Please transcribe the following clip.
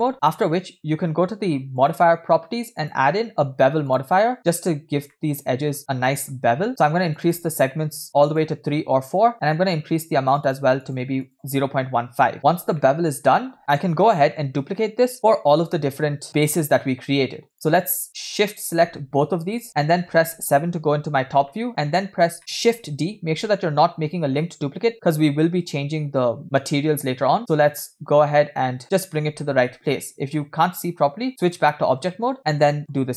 mode, after which you can go to the modifier properties and add in a bevel modifier just to give these edges a nice bevel. So I'm going to increase the segments all the way to 3 or 4, and I'm going to increase the amount as well to maybe 0.15. Once the bevel is done, I can go ahead and duplicate this for all of the different bases that we created. So let's shift select both of these and then press 7 to go into my top view, and then press shift D. Make sure that you're not making a linked duplicate because we will be changing the materials later on. So let's go ahead and just bring it to the right place. If you can't see properly, switch back to object mode and then do the